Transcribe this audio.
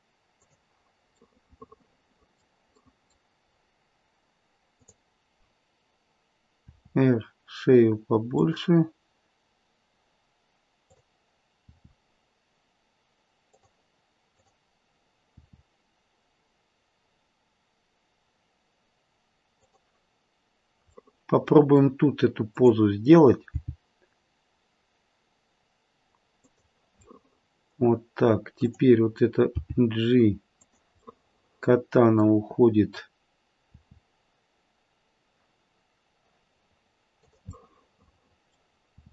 шею побольше. Попробуем тут эту позу сделать. Вот так. Теперь вот это G катана уходит